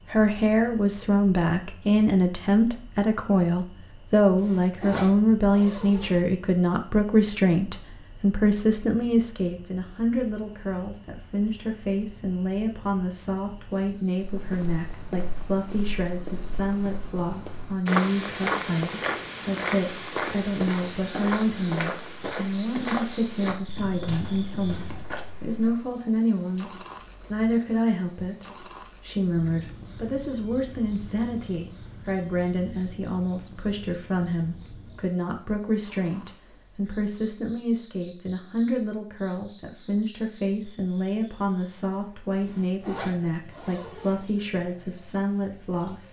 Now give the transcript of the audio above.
Her hair was thrown back in an attempt at a coil, though, like her own rebellious nature, it could not brook restraint, and persistently escaped in 100 little curls that fringed her face and lay upon the soft white nape of her neck like fluffy shreds of sunlit flops on new-cut plank. That's it. I don't know what I want to know, and I want you to sit here beside me and tell me. There's no fault in anyone. Neither could I help it, she murmured. But this is worse than insanity, cried Brandon as he almost pushed her from him, could not brook restraint, and persistently escaped in 100 little curls that fringed her face and lay upon the soft white nape of her neck like fluffy shreds of sunlit floss